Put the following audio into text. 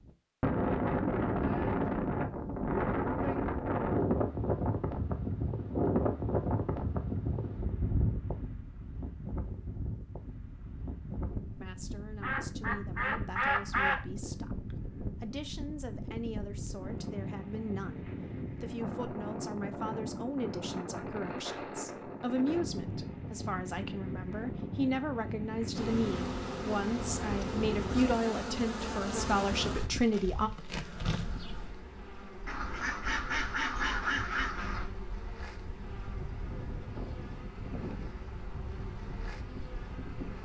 Master announced to me that my battles would be stopped. Additions of any other sort there have been none. The few footnotes are my father's own additions or corrections. Of amusement, as far as I can remember, he never recognized the need. Once, I made a futile attempt for a scholarship at Trinity.